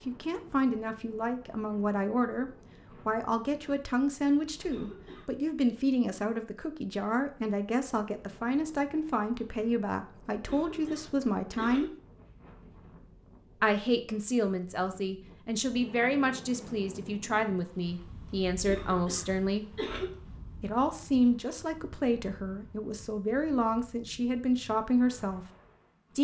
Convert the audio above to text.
If you can't find enough you like among what I order, why, I'll get you a tongue sandwich too. But you've been feeding us out of the cookie jar, and I guess I'll get the finest I can find to pay you back. I told you this was my time. I hate concealments, Elsie, and shall be very much displeased if you try them with me, he answered almost sternly. It all seemed just like a play to her. It was so very long since she had been shopping herself.